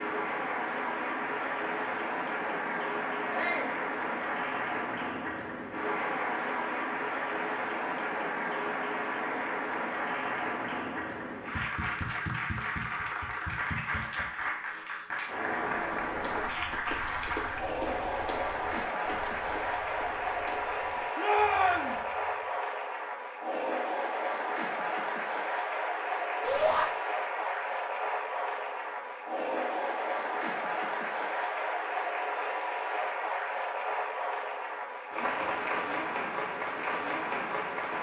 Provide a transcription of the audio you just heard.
(no speech)